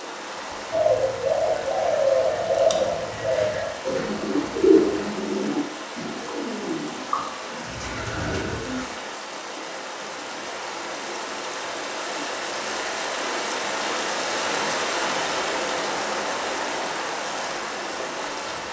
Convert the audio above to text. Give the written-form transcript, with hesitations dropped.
(no speech)